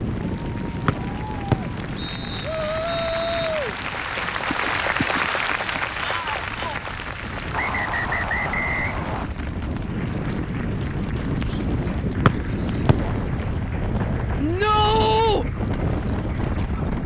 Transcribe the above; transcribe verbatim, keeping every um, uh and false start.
No!